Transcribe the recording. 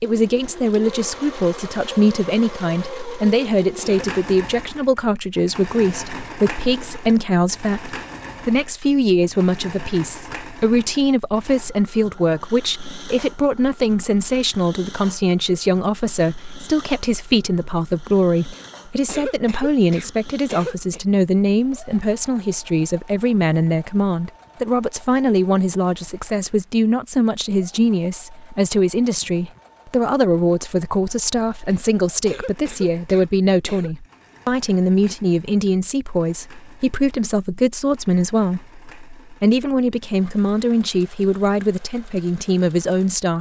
It was against their religious scruples to touch meat of any kind, and they heard it stated that the objectionable cartridges were greased with pigs' and cows' fat. The next few years were much of a peace, a routine of office and field work which, if it brought nothing sensational to the conscientious young officer, still kept his feet in the path of glory. It is said that Napoleon expected his officers to know the names and personal histories of every man in their command. That Roberts finally won his largest success was due not so much to his genius as to his industry. There were other awards for the quarterstaff and single stick, but this year there would be no tourney. Fighting in the mutiny of Indian sepoys, he proved himself a good swordsman as well. And even when he became commander-in-chief, he would ride with a tent-pegging team of his own staff.